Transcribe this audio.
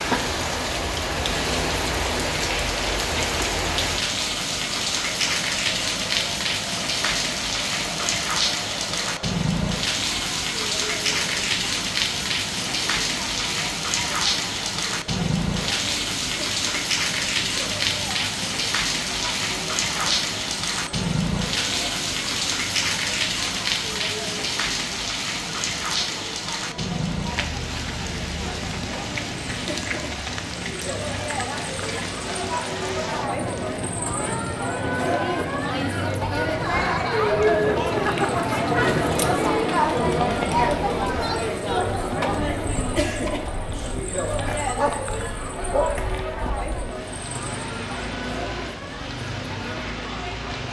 (no speech)